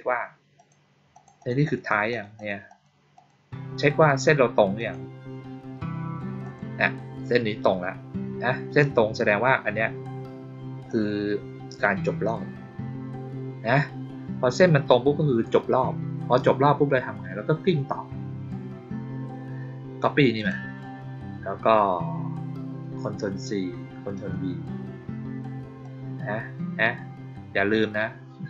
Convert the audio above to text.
ว่าในนี้คือท้ายอย่างเนี่ยเช็คว่าเส้นเราตรงอย่างเส้นนี้ตรงแล้วนะเส้นตรงแสดงว่าอันเนี้ยคือการจบรอบนะพอเส้นมันตรงปุ๊บก็คือจบรอบพอจบรอบปุ๊บเราทำไงแล้วก็กลิ้งต่อ copy นี่มาแล้วก็ Ctrl C Ctrl V นะอย่าลืมนะ